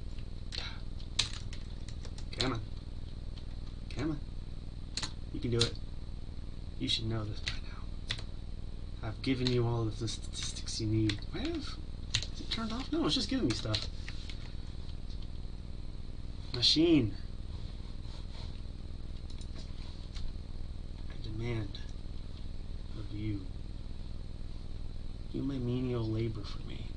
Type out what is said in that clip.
Come on. Come on. You can do it. You should know this by now. I've given you all of the statistics you need. Is it turned off? No, it's just giving me stuff. Machine. I demand of you. Do my menial labor for me.